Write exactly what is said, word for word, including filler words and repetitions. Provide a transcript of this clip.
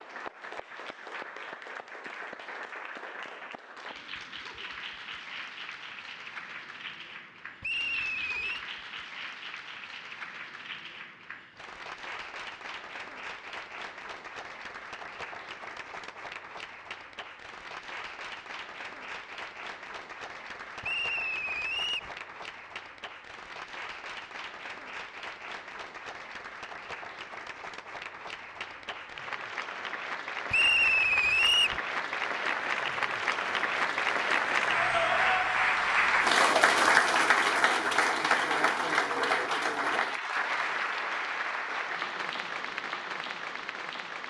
(no speech)